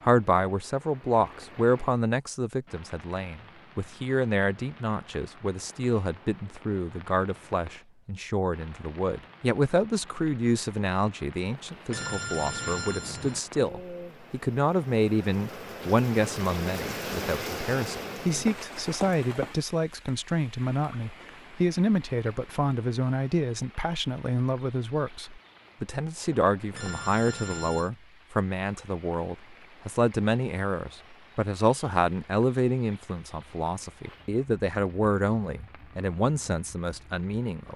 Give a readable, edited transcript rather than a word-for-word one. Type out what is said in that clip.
Hard by were several blocks whereupon the necks of the victims had lain, with here and there deep notches where the steel had bitten through the guard of flesh and shored into the wood. Yet without this crude use of analogy, the ancient physical philosopher would have stood still. He could not have made even one guess among many without comparison. He seeks society but dislikes constraint and monotony. He is an imitator but fond of his own ideas and passionately in love with his works. The tendency to argue from the higher to the lower, from man to the world, has led to many errors, but has also had an elevating influence on philosophy, that they had a word only, and in one sense the most unmeaning